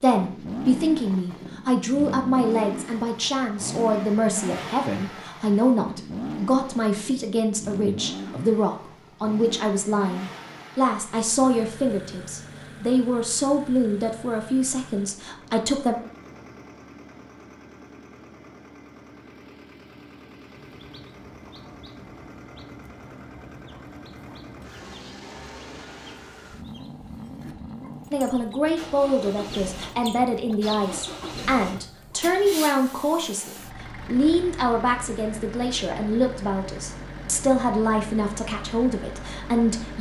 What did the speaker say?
Then, bethinking me, I drew up my legs, and by chance, or the mercy of heaven, I know not, got my feet against a ridge of the rock on which I was lying. Last, I saw your fingertips. They were so blue that for a few seconds I took them. Upon a great boulder that was embedded in the ice, and, turning round cautiously, leaned our backs against the glacier and looked about us. Still had life enough to catch hold of it, and